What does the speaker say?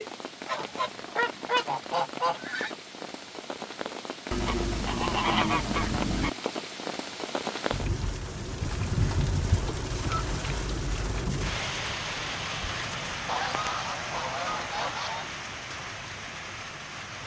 (no speech)